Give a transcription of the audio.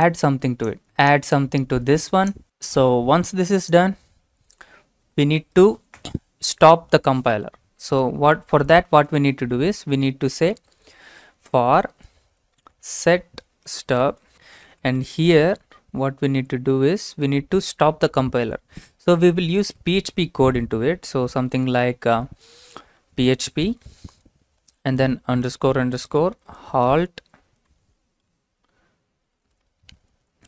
add something to it. Add something to this one. So once this is done, we need to stop the compiler. So what we need to do is we need to say for set stub, and here what we need to do is we need to stop the compiler. So we will use PHP code into it. So something like PHP and then __ halt